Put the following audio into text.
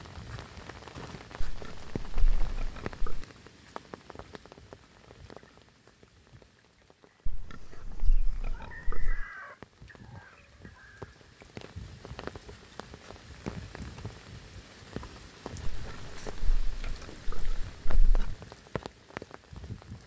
(no speech)